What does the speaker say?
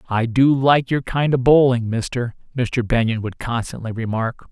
"I do like your kind of bowling, mister," Mr. Benyon would constantly remark.